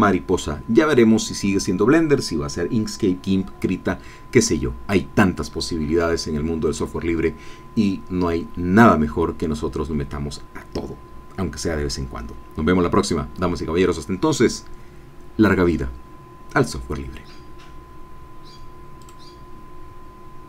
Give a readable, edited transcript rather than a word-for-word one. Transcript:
mariposa. Ya veremos si sigue siendo Blender, si va a ser Inkscape, GIMP, Krita, qué sé yo. Hay tantas posibilidades en el mundo del software libre y no hay nada mejor que nosotros nos metamos a todo, aunque sea de vez en cuando. Nos vemos la próxima, damas y caballeros. Hasta entonces, larga vida al software libre.